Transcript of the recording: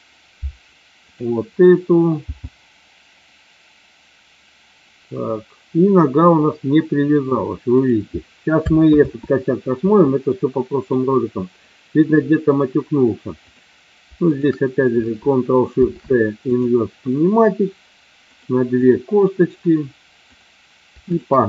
вот эту. Так. И нога у нас не привязалась, вы видите. Сейчас мы этот косяк рассмотрим, это все по прошлым роликам. Видно, где-то матюкнулся. Ну, здесь опять же Ctrl-Shift-C, Inverse Kinematic, на 2 косточки и погнали.